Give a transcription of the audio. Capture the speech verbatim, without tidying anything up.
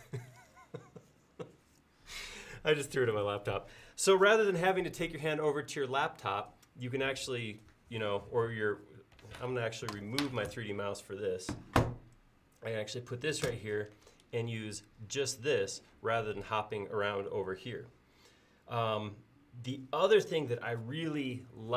I just threw it on my laptop. So rather than having to take your hand over to your laptop, you can actually, you know, or your, I'm gonna actually remove my three D mouse for this. I can actually put this right here and use just this rather than hopping around over here. Um, the other thing that I really like